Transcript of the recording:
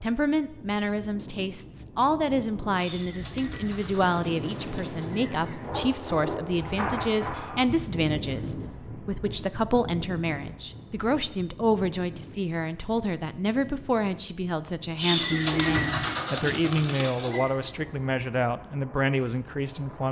Temperament, mannerisms, tastes, all that is implied in the distinct individuality of each person make up the chief source of the advantages and disadvantages with which the couple enter marriage. The Grosch seemed overjoyed to see her and told her that never before had she beheld such a handsome young man. At their evening meal, the water was strictly measured out, and the brandy was increased in quantity.